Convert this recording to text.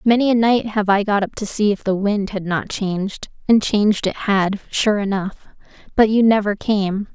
Many a night have I got up to see if the wind had not changed, and changed it had, sure enough. But you never came.